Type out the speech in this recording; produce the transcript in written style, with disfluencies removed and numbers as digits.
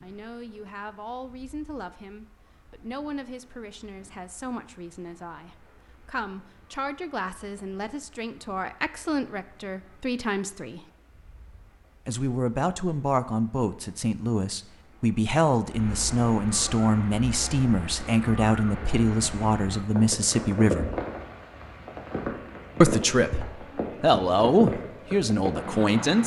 I know you have all reason to love him, but no one of his parishioners has so much reason as I. Come, charge your glasses and let us drink to our excellent rector 3 times 3. As we were about to embark on boats at St. Louis, we beheld in the snow and storm many steamers anchored out in the pitiless waters of the Mississippi River. Worth the trip. Hello, here's an old acquaintance.